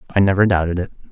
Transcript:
I never doubted it.